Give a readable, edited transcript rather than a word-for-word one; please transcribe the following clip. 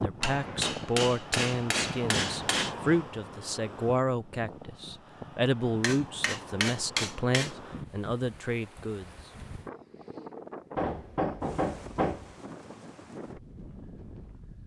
Their packs bore tanned skins, fruit of the saguaro cactus, edible roots of the mescal plant, and other trade goods.